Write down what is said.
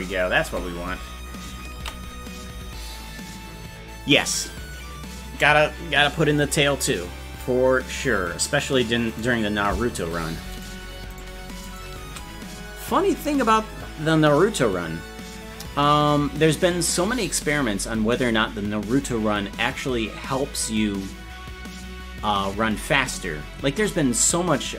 There we go, that's what we want. Yes. Gotta put in the tail too. For sure. Especially during the Naruto run. Funny thing about the Naruto run. There's been so many experiments on whether or not the Naruto run actually helps you run faster. Like, there's been so much